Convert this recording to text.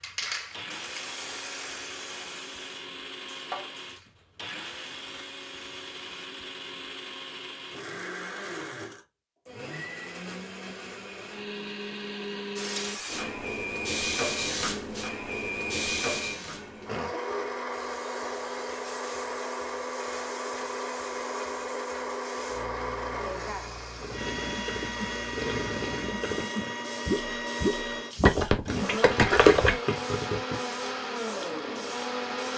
(no speech)